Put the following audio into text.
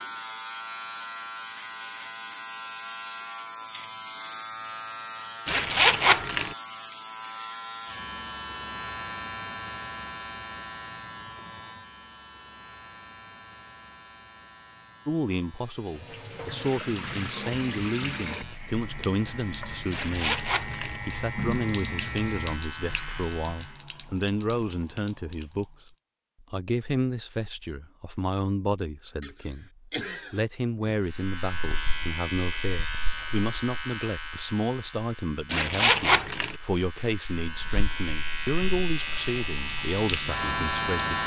Truly impossible. A sort of insane delusion. Too much coincidence to suit me. He sat drumming with his fingers on his desk for a while, and then rose and turned to his books. "I give him this vesture of my own body," said the king. "Let him wear it in the battle, and have no fear. We must not neglect the smallest item that may help you, for your case needs strengthening." During all these proceedings, the elder sat looking straight at